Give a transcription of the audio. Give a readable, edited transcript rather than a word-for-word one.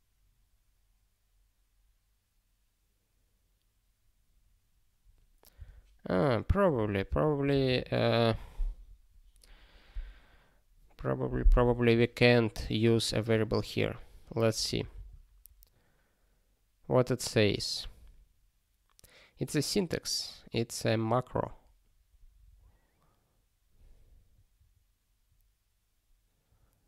Probably we can't use a variable here. Let's see what it says. It's a syntax, it's a macro.